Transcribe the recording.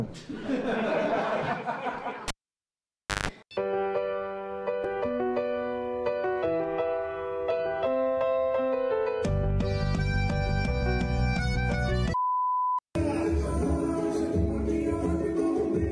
(no speech)